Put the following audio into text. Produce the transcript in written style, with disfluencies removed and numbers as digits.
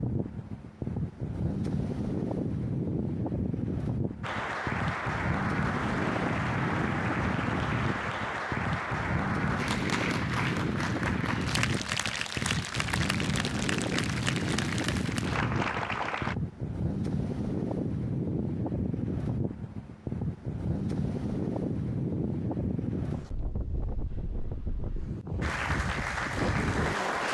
(no speech)